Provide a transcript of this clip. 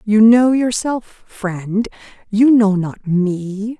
You know yourself, friend. You know not me.